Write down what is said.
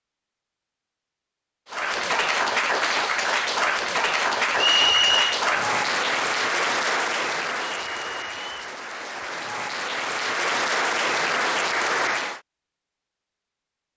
(no speech)